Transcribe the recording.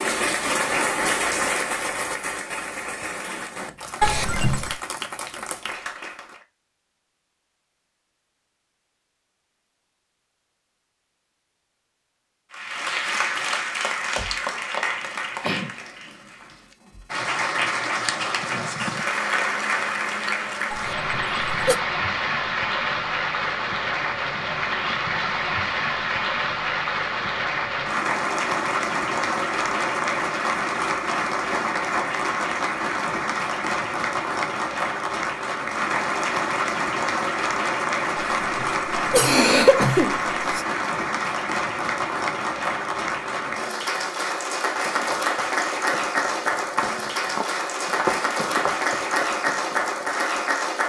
(no speech)